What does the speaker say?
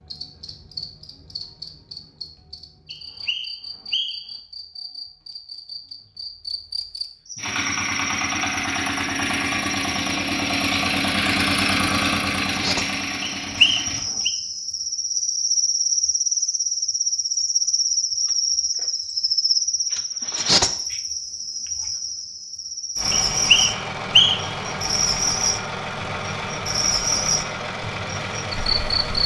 (no speech)